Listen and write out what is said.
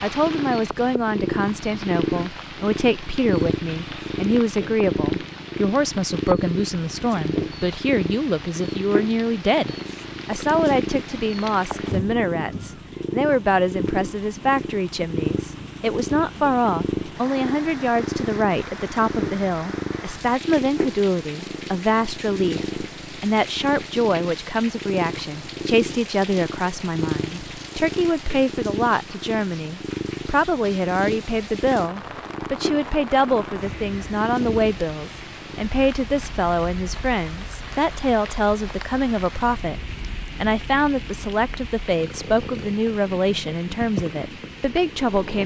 I told him I was going on to Constantinople, and would take Peter with me, and he was agreeable. Your horse must have broken loose in the storm, but here you look as if you were nearly dead. I saw what I took to be mosques and minarets, and they were about as impressive as factory chimneys. It was not far off, only 100 yards to the right, at the top of the hill. A spasm of incredulity, a vast relief, and that sharp joy which comes of reaction, chased each other across my mind. Turkey would pay for the lot to Germany, probably had already paid the bill, but she would pay double for the things not on the way bills, and pay to this fellow and his friends. That tale tells of the coming of a prophet, and I found that the select of the faith spoke of the new revelation in terms of it. The big trouble came